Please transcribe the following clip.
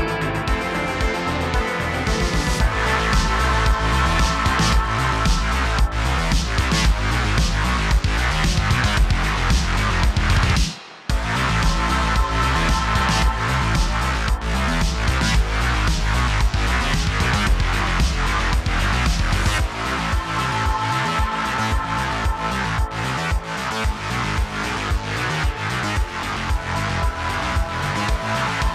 (no speech)